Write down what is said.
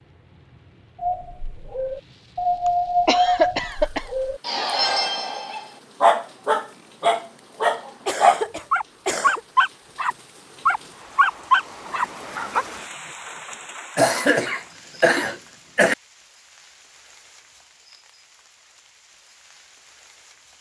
(no speech)